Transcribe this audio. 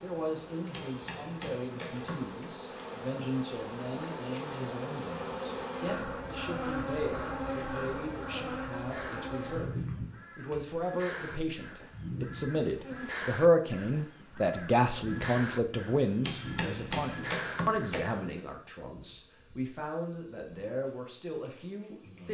There was in his unburied continuance vengeance of men and his own vengeance. Yet it should prevail, it should have its reserve. It was forever the patient. It submitted. The hurricane, that ghastly conflict of winds, was upon it. On examining our trunks, we found that there were still a few